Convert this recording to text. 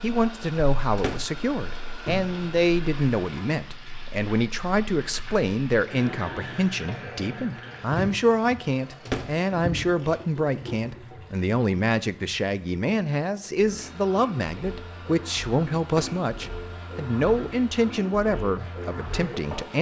He wanted to know how it was secured, and they didn't know what he meant. And when he tried to explain, their incomprehension deepened. I'm sure I can't, and I'm sure Button-Bright can't. And the only magic the Shaggy Man has is the love magnet, which won't help us much. Had no intention whatever of attempting to